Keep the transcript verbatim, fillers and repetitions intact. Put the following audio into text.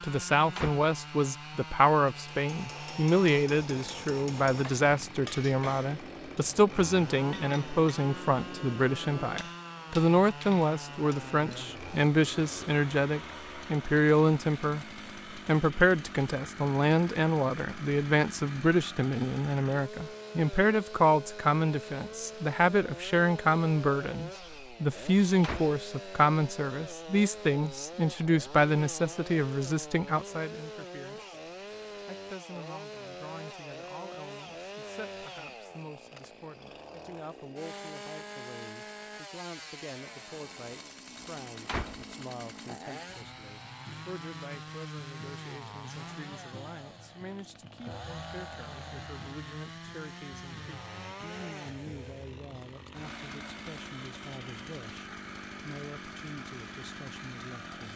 To the south and west was the power of Spain, humiliated, it is true, by the disaster to the Armada, but still presenting an imposing front to the British Empire. To the north and west were the French, ambitious, energetic, imperial in temper, and prepared to contest on land and water the advance of British dominion in America. The imperative call to common defense, the habit of sharing common burdens, the fusing force of common service, these things, introduced by the necessity of resisting outside interference, act as an amalgam drawing together all elements, except perhaps the most discordant. Getting up and walking about the room, he glanced again at the portrait, frowned, and smiled contemptuously. Urged by clever negotiations and treaties of alliance, he managed to keep on fair terms with her belligerent Cherokees and Creeks. No man knew very well that after the expression of his father's wish, no opportunity of discussion was left him.